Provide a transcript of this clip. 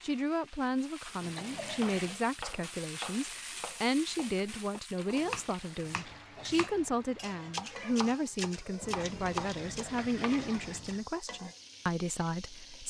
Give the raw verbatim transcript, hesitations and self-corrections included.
She drew up plans of economy, she made exact calculations, and she did what nobody else thought of doing. She consulted Anne, who never seemed considered by the others as having any interest in the question. I decide,